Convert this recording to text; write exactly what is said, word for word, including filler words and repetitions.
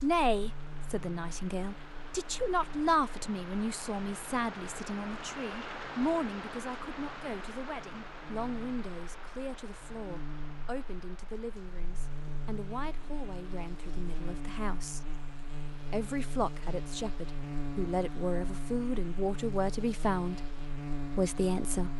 "Nay," said the Nightingale, "did you not laugh at me when you saw me sadly sitting on the tree, mourning because I could not go to the wedding?" Long windows, clear to the floor, opened into the living rooms, and a wide hallway ran through the middle of the house. Every flock had its shepherd, who led it wherever food and water were to be found, was the answer.